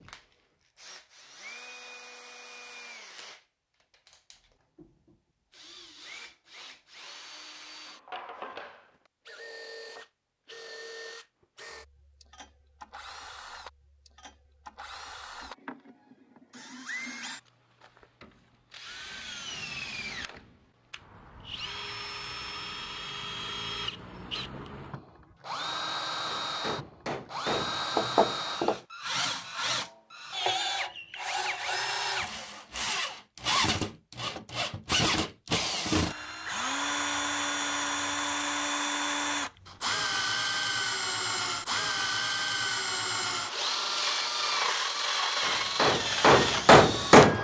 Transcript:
(no speech)